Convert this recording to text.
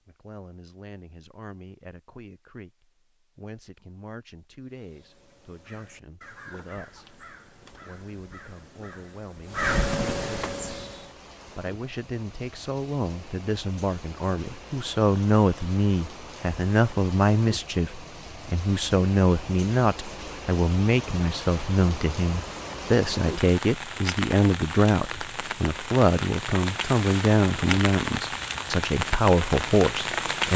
McClellan is landing his army at Aquia Creek, whence it can march in 2 days to a junction with us, when we would become overwhelming. But I wish it didn't take so long to disembark an army. Whoso knoweth me hath enough of my mischief, and whoso knoweth me not, I will make myself known to him. This, I take it, is the end of the drought, and a flood will come tumbling down from the mountains. Such a powerful force,